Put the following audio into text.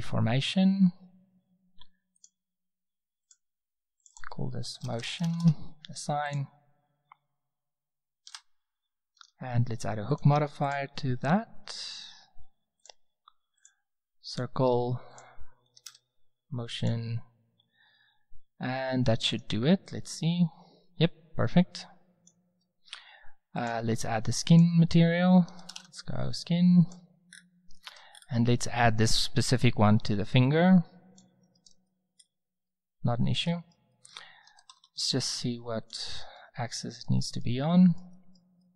formation. Call this motion assign. And let's add a hook modifier to that. Circle motion, and that should do it. Let's see. Yep, perfect. Let's add the skin material. Let's go skin, and let's add this specific one to the finger. Not an issue. Let's just see what axis it needs to be on.